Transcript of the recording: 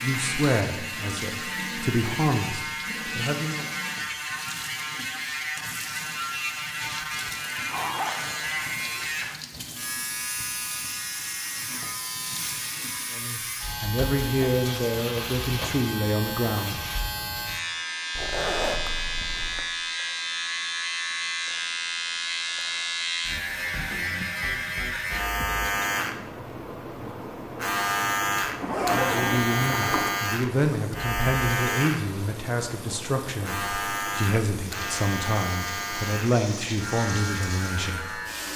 You swear, I said, to be harmless, but have you not? And every here and there a broken tree lay on the ground. You will then have a companion to aid you in the task of destruction. She hesitated some time, but at length she formed her determination.